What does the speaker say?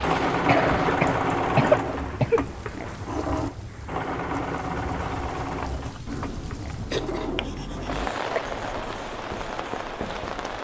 (no speech)